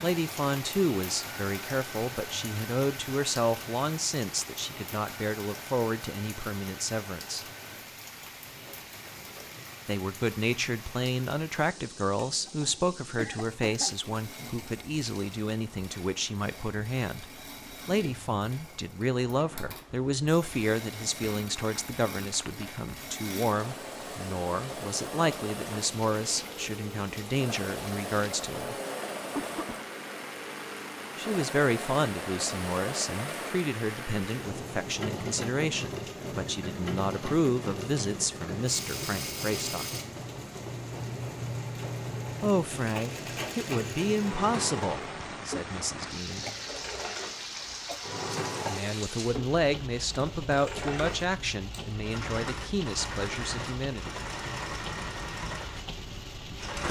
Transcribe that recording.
Lady Fawn, too, was very careful, but she had owed to herself long since that she could not bear to look forward to any permanent severance. They were good-natured, plain, unattractive girls, who spoke of her to her face as one who could easily do anything to which she might put her hand. Lady Fawn did really love her. There was no fear that his feelings towards the governess would become too warm, nor was it likely that Miss Morris should encounter danger in regards to him. She was very fond of Lucy Morris, and treated her dependent with affection and consideration, but she did not approve of visits from Mr. Frank Greystock. "Oh, Frank, it would be impossible," said Mrs. Dean. A man with a wooden leg may stump about through much action, and may enjoy the keenest pleasures of humanity.